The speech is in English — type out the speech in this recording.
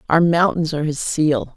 Our mountains are his seal.